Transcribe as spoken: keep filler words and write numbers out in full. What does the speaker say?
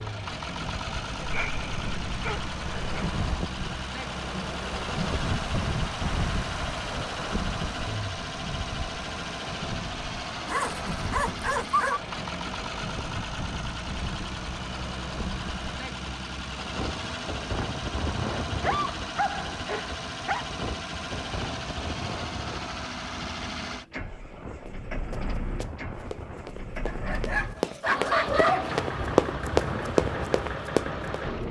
(no speech)